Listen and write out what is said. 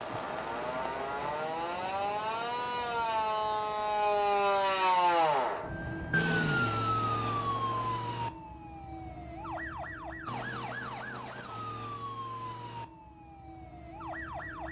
(no speech)